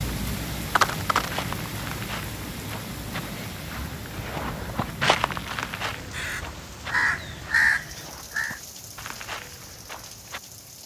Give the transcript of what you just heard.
(no speech)